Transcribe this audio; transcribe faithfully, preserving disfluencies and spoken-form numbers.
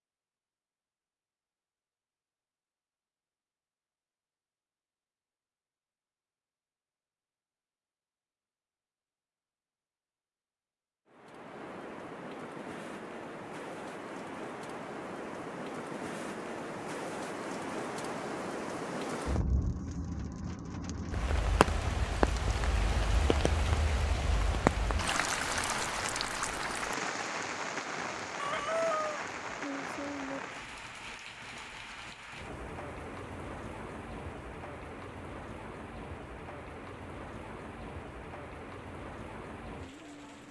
(no speech)